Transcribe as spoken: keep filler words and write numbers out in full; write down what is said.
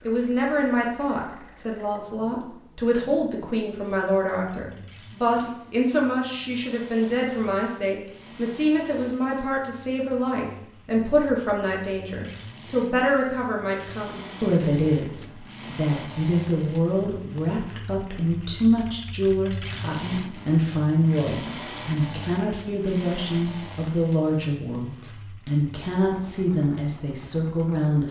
it was never in my thought, said Launcelot, to withhold the queen from my lord Arthur; but, insomuch she should have been dead for my sake, meseemeth it was my part to save her life, and put her from that danger, till better recover might come. If it is that it is a world wrapped up in too much jewellers' cotton and fine wool, and cannot hear the rushing of the larger worlds, and cannot see them as they circle round the